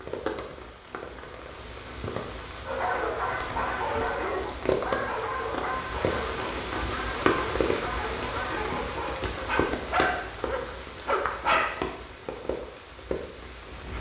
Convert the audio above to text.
(no speech)